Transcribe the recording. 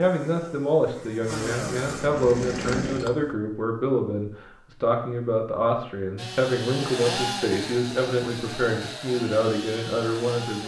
Having thus demolished the young man, we asked Pavlov to turn to another group where Bilibin was talking about the Austrians. Having wrinkled up his face, he was evidently preparing to smooth it out again and utter one of his